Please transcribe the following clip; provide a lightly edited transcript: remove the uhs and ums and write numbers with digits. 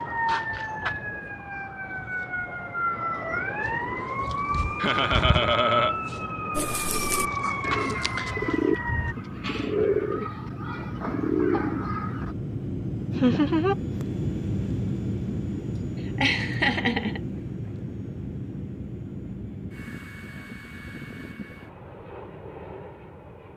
(no speech)